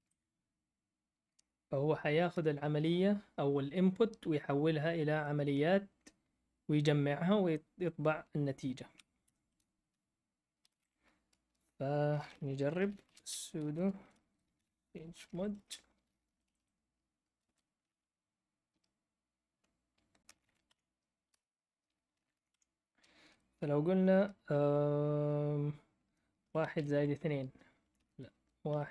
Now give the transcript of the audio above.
فهو حياخد العملية أو الانبوت ويحولها إلى عمليات ويجمعها ويطبع النتيجة. فنجرب sudo chmod فلو قلنا 1 زائد 2 لا 1